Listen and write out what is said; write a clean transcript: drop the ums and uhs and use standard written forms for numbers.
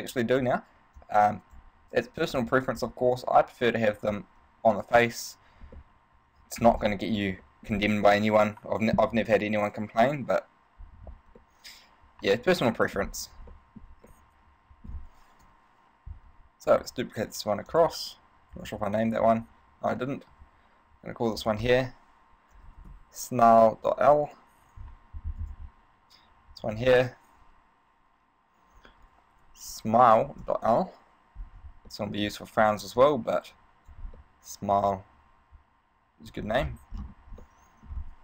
actually do now. It's personal preference, of course. I prefer to have them on the face. It's not going to get you condemned by anyone. I've never had anyone complain, but yeah, personal preference. So let's duplicate this one across. Not sure if I named that one. No, I didn't. I'm going to call this one here snarl.l. This one here smile.l. It's going to be used for frowns as well, but smile is a good name.